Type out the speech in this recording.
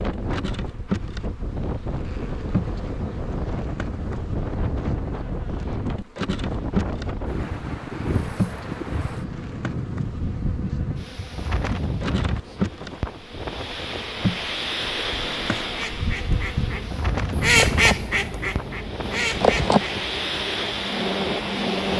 (no speech)